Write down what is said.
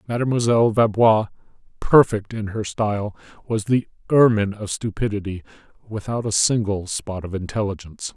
Mademoiselle Vaubois, perfect in her style, was the ermine of stupidity, without a single spot of intelligence.